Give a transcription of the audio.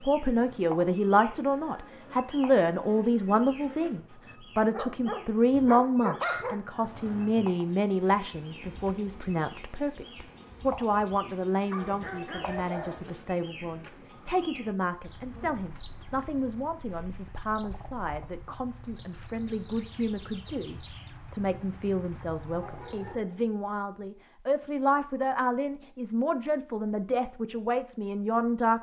Poor Pinocchio, whether he liked it or not, had to learn all these wonderful things; but it took him 3 long months, and cost him many, many lashings before he was pronounced perfect. "What do I want with a lame donkey?" said the manager to the stable boy. "Take him to the market and sell him." Nothing was wanting on Mrs. Palmer's side that constant and friendly good humour could do to make them feel themselves welcome. Said Ving wildly, "Earthly life without Ah Lin is more dreadful than the death which awaits me in yon dark